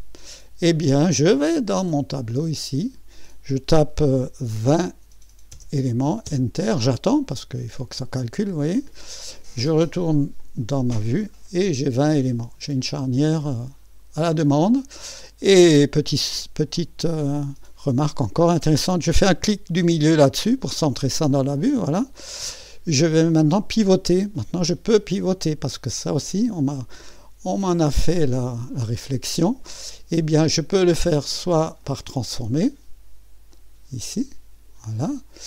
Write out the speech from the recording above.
Eh bien, je vais dans mon tableau ici, je tape 20 éléments, Enter, j'attends parce qu'il faut que ça calcule, vous voyez. Je retourne dans ma vue et j'ai 20 éléments. J'ai une charnière à la demande. Et petite remarque encore intéressante, je fais un clic du milieu là-dessus pour centrer ça dans la vue, voilà. Je vais maintenant pivoter. Maintenant, je peux pivoter parce que ça aussi, on m'en a fait la réflexion. Eh bien, je peux le faire soit par transformer, ici, voilà.